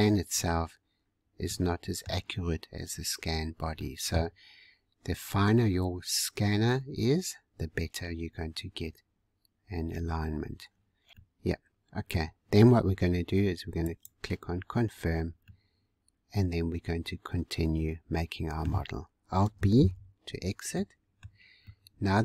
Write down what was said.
scan itself is not as accurate as the scan body. So the finer your scanner is, the better you're going to get an alignment. Yep, okay. Then what we're going to do is we're going to click on confirm, and then we're going to continue making our model. Alt B to exit. Now